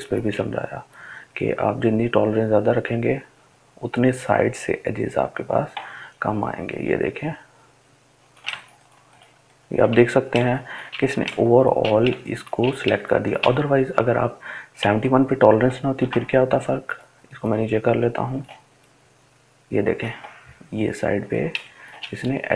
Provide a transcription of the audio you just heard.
पर भी समझाया कि आप जितनी टॉलरेंस ज़्यादा रखेंगे उतने साइड से एजेस आपके पास कम आएंगे। ये देखें, ये आप देख सकते हैं कि इसने ओवरऑल इसको सिलेक्ट कर दिया। अदरवाइज़ अगर आप 71 पे टॉलरेंस ना होती फिर क्या होता फ़र्क। इसको मैं नीचे कर लेता हूँ। ये देखें, ये साइड पे इसने